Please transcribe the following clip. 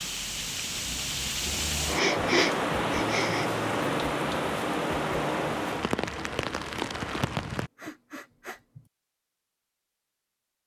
(no speech)